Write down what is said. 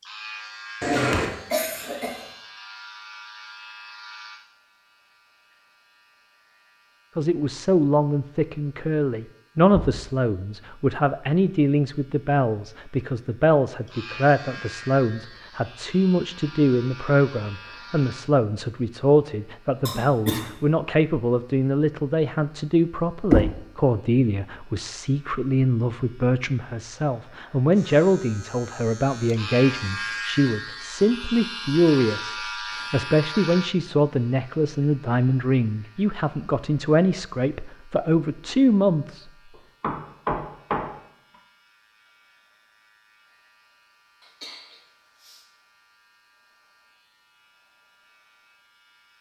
Because it was so long and thick and curly. None of the Sloanes would have any dealings with the Bells because the Bells had declared that the Sloanes had too much to do in the programme, and the Sloanes had retorted that the Bells were not capable of doing the little they had to do properly. Cordelia was secretly in love with Bertram herself, and when Geraldine told her about the engagement, she was simply furious. Especially when she saw the necklace and the diamond ring. You haven't got into any scrape for over 2 months.